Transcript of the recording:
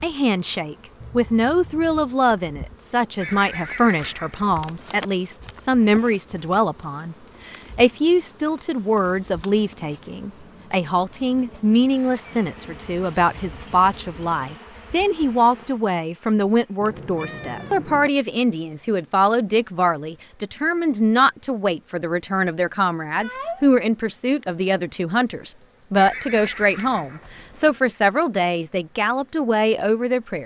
A handshake, with no thrill of love in it, such as might have furnished her palm, at least some memories to dwell upon. A few stilted words of leave-taking, a halting, meaningless sentence or two about his botch of life. Then he walked away from the Wentworth doorstep. A party of Indians who had followed Dick Varley, determined not to wait for the return of their comrades, who were in pursuit of the other 2 hunters, but to go straight home. So for several days they galloped away over the prairie.